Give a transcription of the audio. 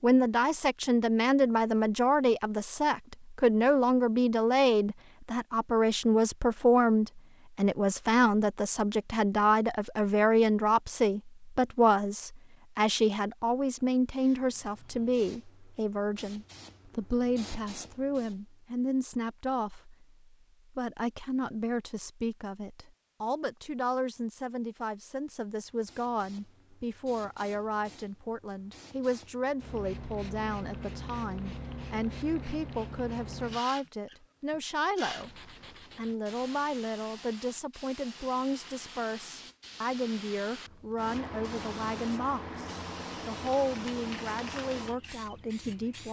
When the dissection demanded by the majority of the sect could no longer be delayed, that operation was performed, and it was found that the subject had died of ovarian dropsy, but was, as she had always maintained herself to be, a virgin. The blade passed through him and then snapped off, but I cannot bear to speak of it. All but $2.75 of this was gone before I arrived in Portland. He was dreadfully pulled down at the time, and few people could have survived it. No Shiloh! And little by little the disappointed throngs disperse, wagon gear run over the wagon box, the whole being gradually worked out into deep